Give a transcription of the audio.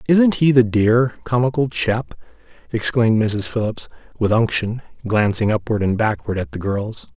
"Isn't he the dear, comical chap?" exclaimed Mrs. Phillips, with unction, glancing upward and backward at the girls.